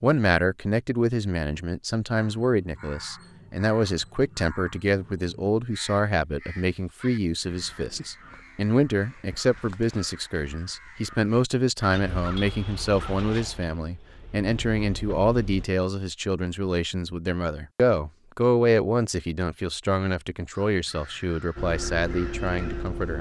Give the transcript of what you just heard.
One matter connected with his management sometimes worried Nicholas, and that was his quick temper together with his old hussar habit of making free use of his fists. In winter, except for business excursions, he spent most of his time at home making himself one with his family and entering into all the details of his children's relations with their mother. Go away at once if you don't feel strong enough to control yourself, she would reply sadly, trying to comfort her.